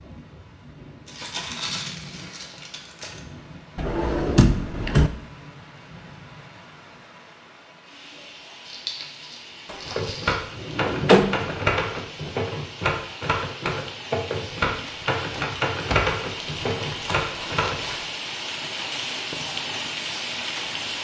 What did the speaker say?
(no speech)